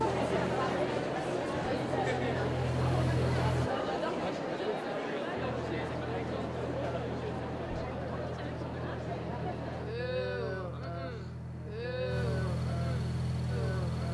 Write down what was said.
(no speech)